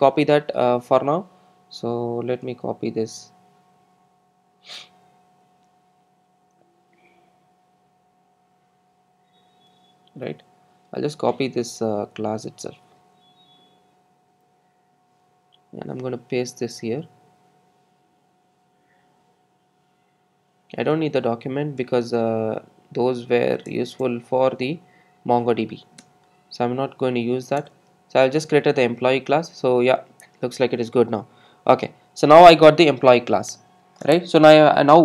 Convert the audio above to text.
copy that for now. So let me copy this. Right, I'll just copy this class itself, and I'm going to paste this here. I don't need the document because those were useful for the MongoDB, so I'm not going to use that. So I'll just create the employee class. So yeah, looks like it is good now. Okay, so now I got the employee class, right? So now